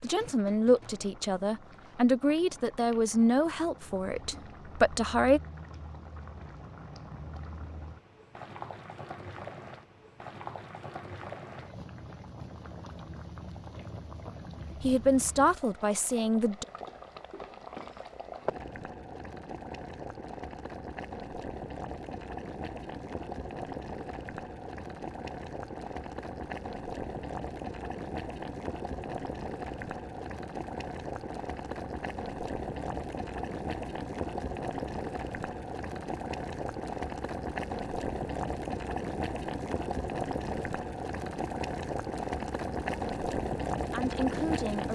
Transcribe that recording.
The gentlemen looked at each other and agreed that there was no help for it, but to hurry. He had been startled by seeing the including